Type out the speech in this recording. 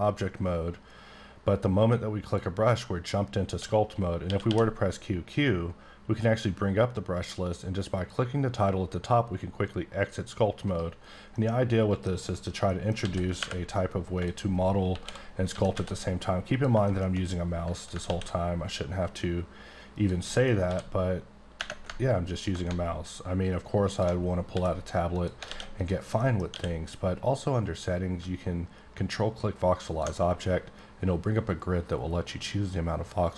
object mode, but the moment that we click a brush, we're jumped into sculpt mode. And if we were to press QQ, we can actually bring up the brush list, and just by clicking the title at the top, we can quickly exit sculpt mode. And the idea with this is to try to introduce a type of way to model and sculpt at the same time. Keep in mind that I'm using a mouse this whole time. I shouldn't have to even say that, but yeah, I'm just using a mouse. I mean, of course, I'd want to pull out a tablet and get fine with things, but also under settings, you can control click voxelize object, and it'll bring up a grid that will let you choose the amount of voxel